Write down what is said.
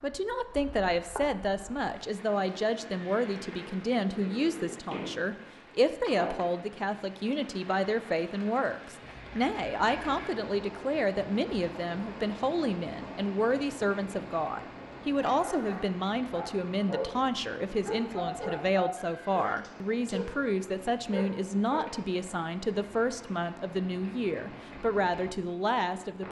But do not think that I have said thus much, as though I judge them worthy to be condemned who use this tonsure, if they uphold the Catholic unity by their faith and works. Nay, I confidently declare that many of them have been holy men and worthy servants of God. He would also have been mindful to amend the tonsure if his influence had availed so far. Reason proves that such moon is not to be assigned to the first month of the new year, but rather to the last of the